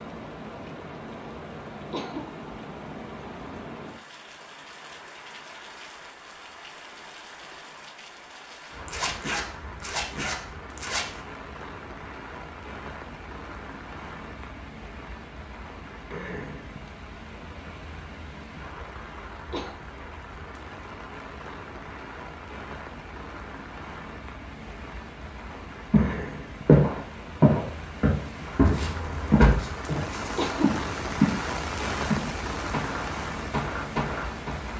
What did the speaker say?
(no speech)